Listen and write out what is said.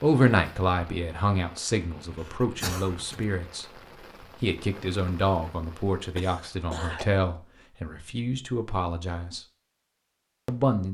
Overnight, Calliope had hung out signals of approaching low spirits. He had kicked his own dog on the porch of the Occidental Hotel and refused to apologize. Abundance